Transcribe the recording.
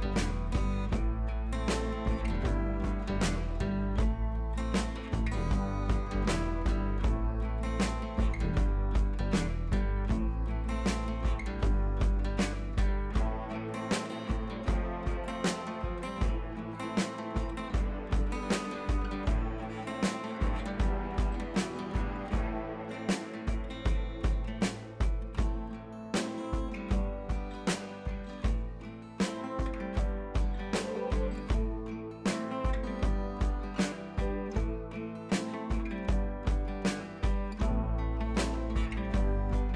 (no speech)